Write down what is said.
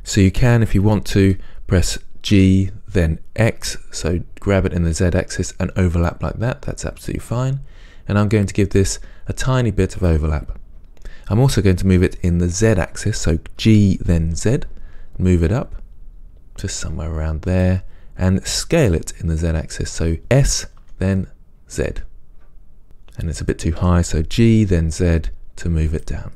So you can, if you want to, press G then X, so grab it in the Z axis and overlap like that. That's absolutely fine. And I'm going to give this a tiny bit of overlap. I'm also going to move it in the Z axis, so G then Z, move it up to somewhere around there, and scale it in the Z axis, so S then Z. And it's a bit too high, so G then Z to move it down.